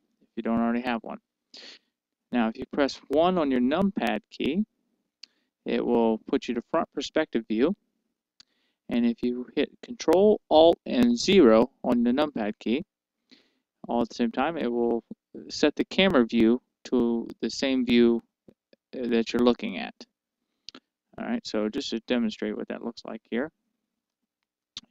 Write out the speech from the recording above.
if you don't already have one. Now, if you press 1 on your numpad key, it will put you to front perspective view. And if you hit Control, Alt, and 0 on the numpad key, all at the same time, it will set the camera view to the same view that you're looking at. All right, so just to demonstrate what that looks like here,